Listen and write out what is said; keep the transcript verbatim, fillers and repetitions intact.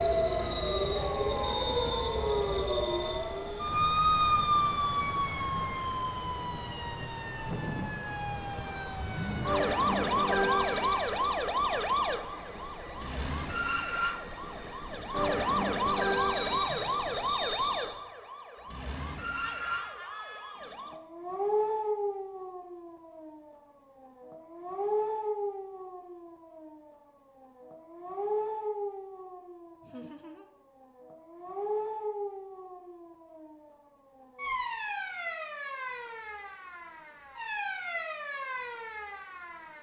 (no speech)